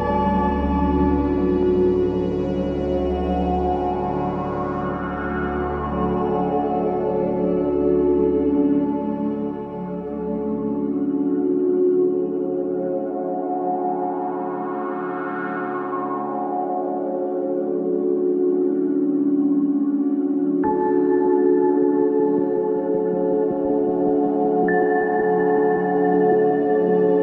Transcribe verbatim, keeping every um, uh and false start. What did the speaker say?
(no speech)